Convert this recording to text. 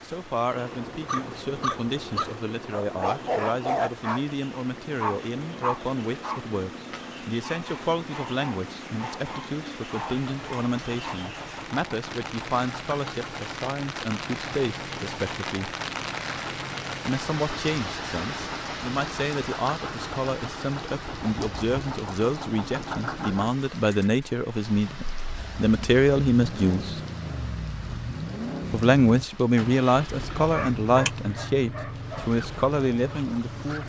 So far, I have been speaking of certain conditions of the literary art arising out of the medium or material in or upon which it works, the essential qualities of language and its aptitudes for contingent ornamentation, matters which define scholarship as science and good taste, respectively. In a somewhat changed sense, we might say that the art of the scholar is summed up in the observance of those rejections demanded by the nature of his medium, the material he must use. Of language will be realized as color and light and shade through his scholarly living in the full